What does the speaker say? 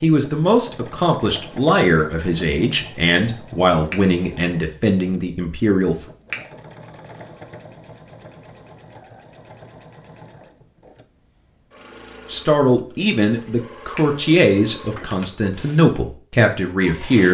He was the most accomplished liar of his age, and, while winning and defending the imperial startled even the courtiers of Constantinople. Captive reappeared